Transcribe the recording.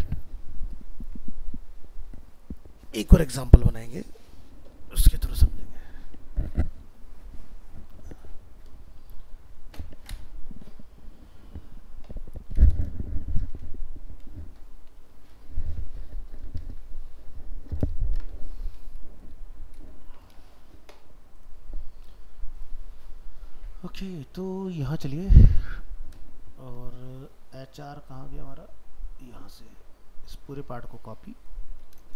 एक और एग्जांपल बनाएंगे, उसके थ्रू समझेंगे। ओके, तो यहाँ चलिए, और HR कहाँ गया हमारा, यहाँ से इस पूरे पार्ट को कॉपी